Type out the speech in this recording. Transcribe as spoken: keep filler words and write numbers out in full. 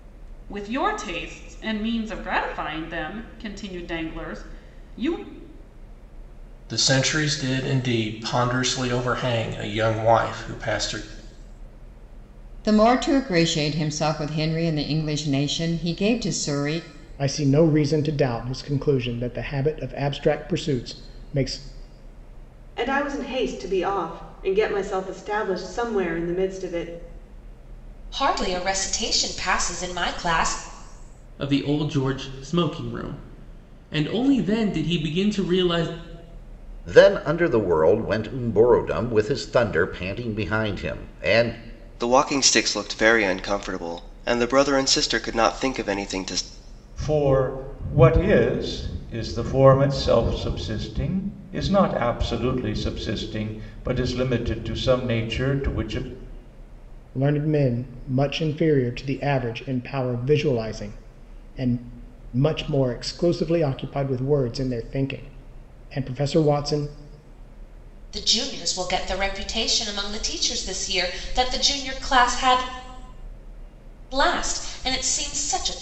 With your tastes and means of gratifying them, continued Danglars, you... The centuries did indeed ponderously overhang a young wife who passed her... The more to ingratiate himself with Henry and the English nation, he gave to Surrey... I see no reason to doubt his conclusion that the habit of abstract pursuits makes... And I was in haste to be off, and get myself established somewhere in the midst of it. Hardly a recitation passes in my class. Of the Old George smoking room. And only then did he begin to realize... Then under the world went Umborodom with his thunder panting behind him, and... The walking sticks looked very uncomfortable, and the brother and sister could not think of anything to... For what is, is the form itself subsisting, is not absolutely subsisting, but is limited to some nature to which it... Learned men, much inferior to the average in power of visualizing, and much more exclusively occupied with words in their thinking. And Professor Watson... The juniors will get the reputation among the teachers this year that the junior class had last, and it seems such a